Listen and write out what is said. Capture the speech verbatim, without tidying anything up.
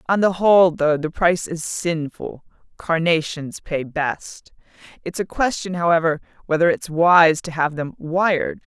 On the whole, though, the price is sinful. Carnations pay best. It's a question, however, whether it's wise to have them wired